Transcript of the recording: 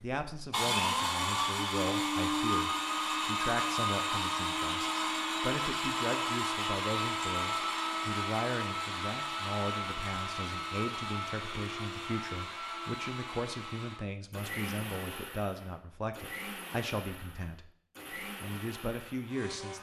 The absence of romances in history will, I fear, detract somewhat from its interests, but if it be judged useful by those informed who desire an exact knowledge of the past as an aid to the interpretation of the future, which in the course of human things must resemble if it does not reflect it, I shall be content. And it is but a few years since